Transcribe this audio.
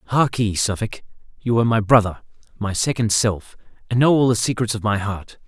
Harkee, Suffolk, you are my brother, my second self, and know all the secrets of my heart.